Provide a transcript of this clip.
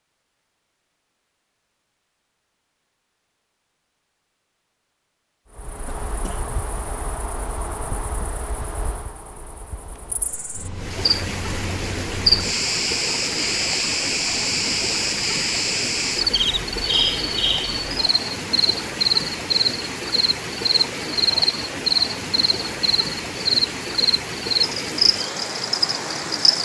(no speech)